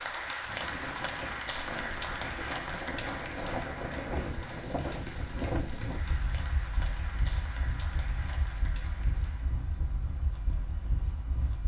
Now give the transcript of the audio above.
(no speech)